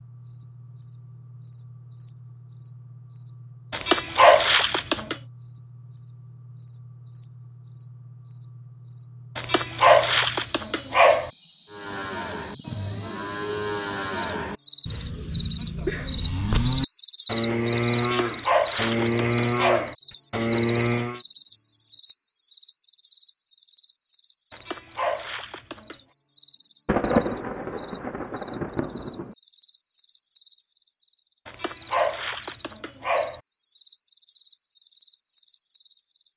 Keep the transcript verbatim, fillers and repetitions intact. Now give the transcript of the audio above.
(no speech)